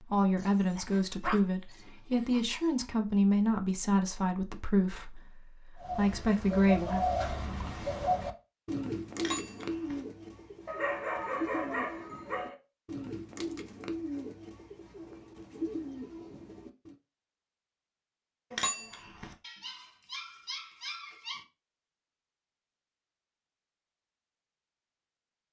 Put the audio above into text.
All your evidence goes to prove it, yet the assurance company may not be satisfied with the proof. I expect the grave will have...